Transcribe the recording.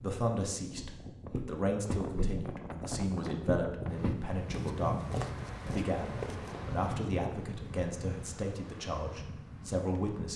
The thunder ceased, but the rain still continued, and the scene was enveloped in an impenetrable darkness. It began, but after the advocate against her had stated the charge, several witnesses